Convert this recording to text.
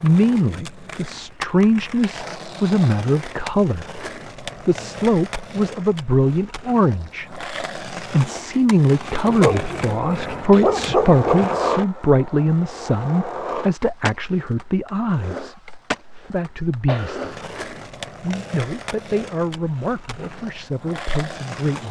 Mainly, the strangeness was a matter of color. The slope was of a brilliant orange, and seemingly covered with frost, for it sparkled so brightly in the sun as to actually hurt the eyes. Back to the bees. We note that they are remarkable for several points of great